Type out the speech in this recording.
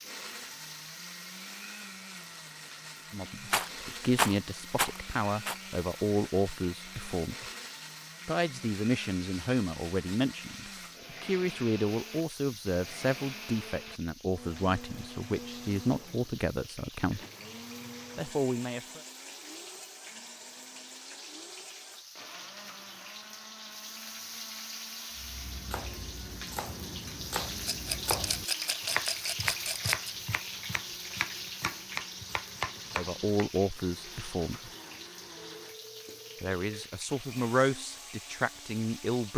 which gives me a despotic power over all authors before me. Besides these omissions in Homer already mentioned, the curious reader will also observe several defects in that author's writings for which he is not altogether so accountable. Therefore we may affirm over all authors before me. There is a sort of morose, detracting, ill